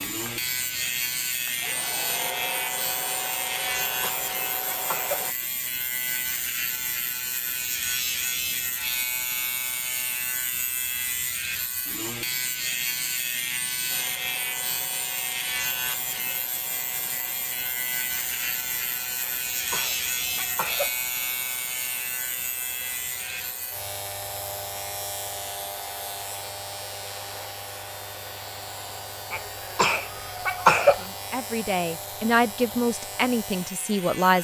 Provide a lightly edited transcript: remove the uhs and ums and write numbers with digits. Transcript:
Every day, and I'd give most anything to see what lies